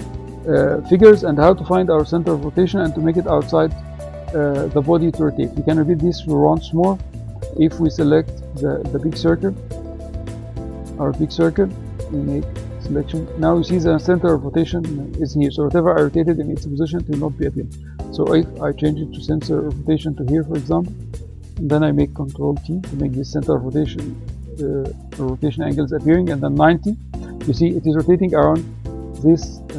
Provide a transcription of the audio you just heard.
figures and how to find our center of rotation and to make it outside the body to rotate. We can repeat this once more. If we select the big circle, our big circle, we make selection. Now you see the center of rotation is here, so whatever I rotated in its position will not be appearing. So if I change it to center of rotation to here, for example, and then I make Ctrl T to make this center of rotation rotation angles appearing, and then 90, you see it is rotating around this